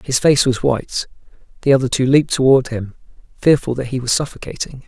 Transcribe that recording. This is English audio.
His face was white. The other two leaped toward him, fearful that he was suffocating.